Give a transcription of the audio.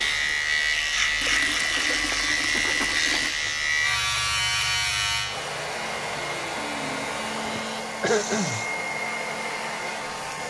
(no speech)